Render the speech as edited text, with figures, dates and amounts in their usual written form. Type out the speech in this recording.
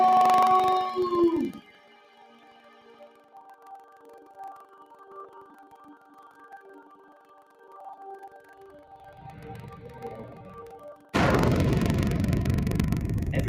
(no speech)